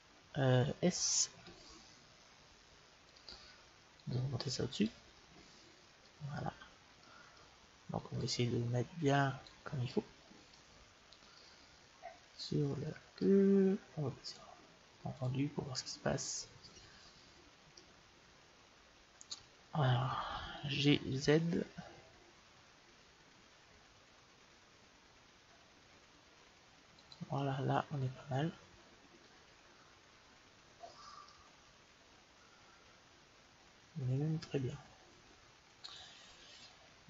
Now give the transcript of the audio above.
S. On va monter ça au-dessus. Voilà. Donc on va essayer de le mettre bien comme il faut. Sur la queue, on va passer entendu pour voir ce qui se passe. Alors, GZ. Voilà, là on est pas mal. On est même très bien.